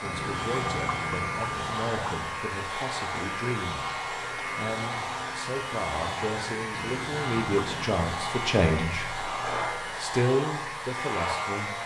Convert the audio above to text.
were greater than any American could have possibly dreamed. And so far there seems little immediate chance for change. Still, the philosopher